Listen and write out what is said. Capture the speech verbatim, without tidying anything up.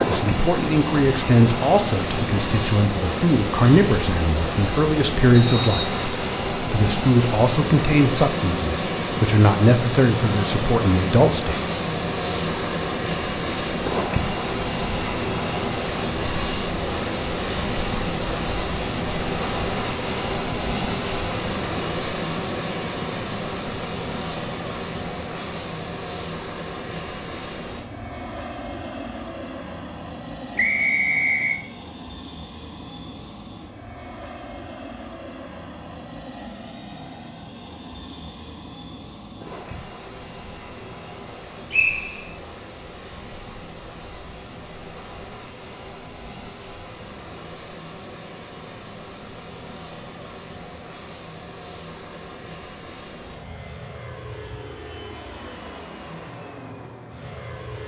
This important inquiry extends also to the constituents of the food of carnivorous animals in the earliest periods of life. For this food also contains substances which are not necessary for their support in the adult state.